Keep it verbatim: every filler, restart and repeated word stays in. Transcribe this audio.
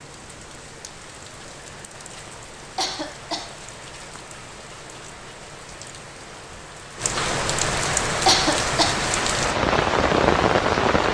(no speech)